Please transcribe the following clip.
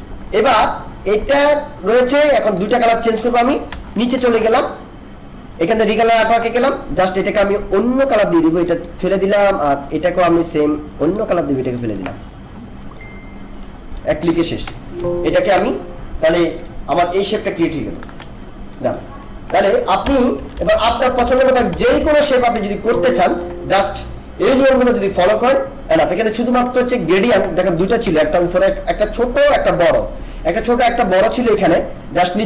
এবার এটা রয়েছে, এখন দুইটা কালার চেঞ্জ করব। আমি নিচে চলে গেলাম, এখানে রিকালার আর্টওয়ার্কে গেলাম, জাস্ট এটাকে আমি অন্য কালার দিয়ে দিব, এটা ফেলে দিলাম, আর এটাকেও আমি সেম অন্য কালার দিব, এটাকে ফেলে দিলাম, এক ক্লিকে শেষ। এটাকে আমি তাহলে আমার এই শেপটা ক্রিয়েট হয়ে গেল। ডান। তাহলে আপনি এবার আপনার পছন্দের মতো যে কোনো শেপ আপনি যদি করতে চান, জাস্ট এই নিয়মগুলো যদি ফলো করেন, এখানে শুধুমাত্র হচ্ছে গ্রেডিয়েন্ট দেখেন দুইটা ছিল, একটা উপরে একটা ছোট একটা বড়, একটা ছোট একটা বড় ছিল এখানে, জাস্ট